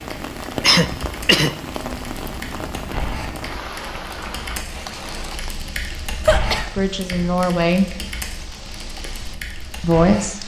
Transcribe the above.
Bridges in Norway. Voice.